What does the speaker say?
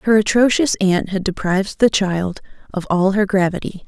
Her atrocious aunt had deprived the child of all her gravity,